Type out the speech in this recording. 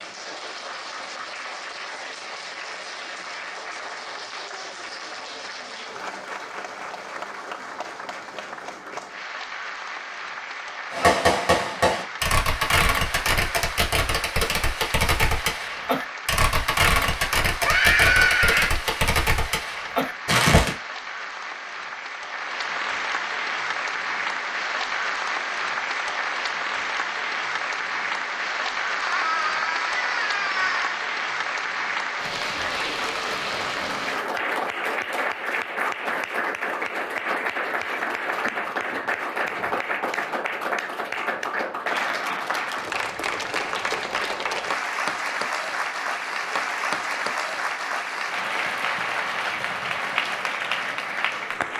(no speech)